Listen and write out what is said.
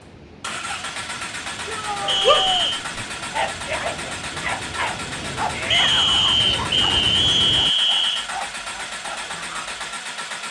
(no speech)